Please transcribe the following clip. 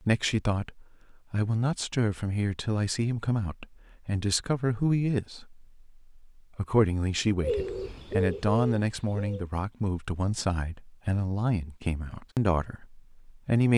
Next she thought, "I will not stir from here till I see him come out, and discover who he is." Accordingly she waited, and at dawn the next morning the rock moved to one side, and a lion came out and daughter, and he made